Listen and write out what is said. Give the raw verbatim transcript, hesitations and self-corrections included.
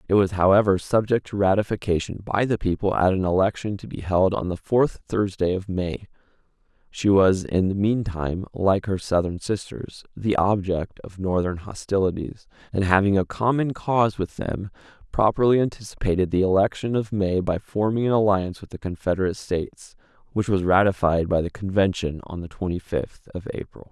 It was, however, subject to ratification by the people at an election to be held on the fourth Thursday of May. She was, in the meantime, like her southern sisters, the object of northern hostilities, and having a common cause with them, properly anticipated the election of May by forming an alliance with the Confederate States, which was ratified by the convention on the twenty-fifth of April.